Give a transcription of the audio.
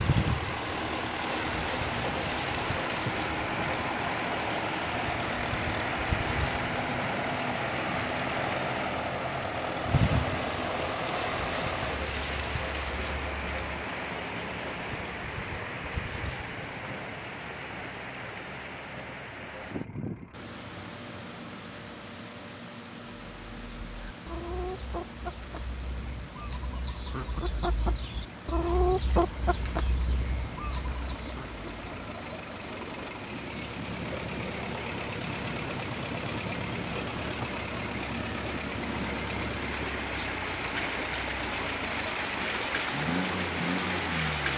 (no speech)